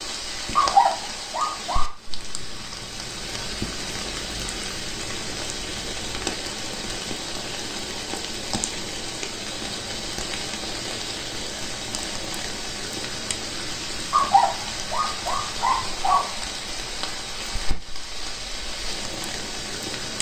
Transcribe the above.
(no speech)